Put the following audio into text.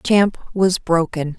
Champ was broken.